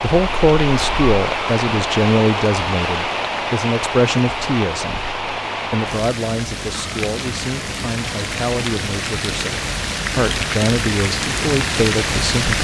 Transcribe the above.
The whole courting school, as it is generally designated, is an expression of teaism. In the broad lines of this school, we seem to find vitality of nature herself. Heart vanity is equally fatal to sympathy